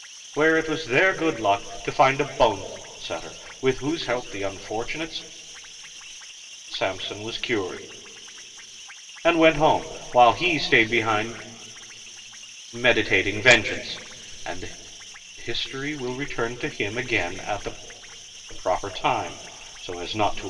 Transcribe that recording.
where it was their good luck to find a bone setter, with whose help the unfortunates Samson was cured, and went home, while he stayed behind meditating vengeance, and history will return to him again at the proper time, so as not to